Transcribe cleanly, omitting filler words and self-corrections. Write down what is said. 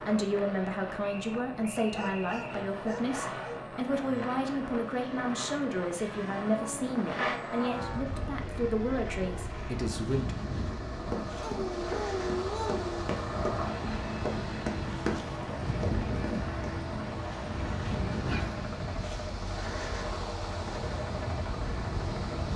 And do you remember how kind you were, and saved my life by your goodness? And what were riding upon a great man's shoulder as if you had never seen me, and yet looked back through the willow trees? It is winter.